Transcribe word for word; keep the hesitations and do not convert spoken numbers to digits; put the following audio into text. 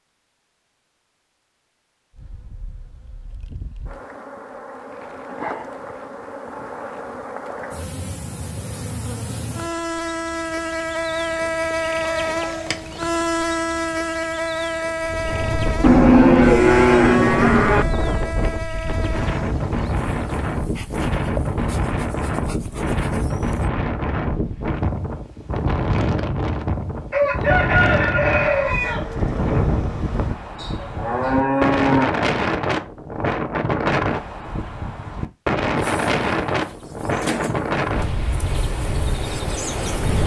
(no speech)